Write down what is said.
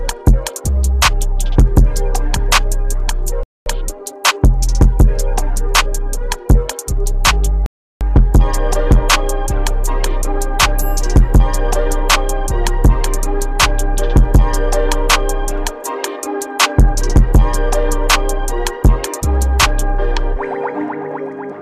(no speech)